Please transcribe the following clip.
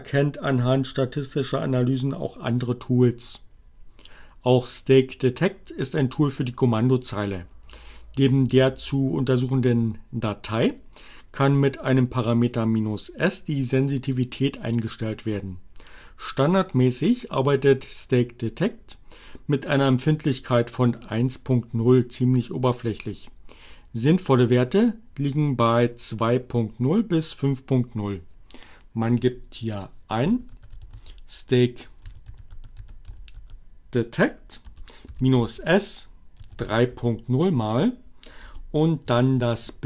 erkennt anhand statistischer Analysen auch andere Tools. Auch StakeDetect ist ein Tool für die Kommandozeile. Neben der zu untersuchenden Datei kann mit einem Parameter -s die Sensitivität eingestellt werden. Standardmäßig arbeitet StakeDetect mit einer Empfindlichkeit von 1.0 ziemlich oberflächlich. Sinnvolle Werte liegen bei 2.0 bis 5.0. Man gibt hier ein StakeDetect -s 3.0 mal und dann das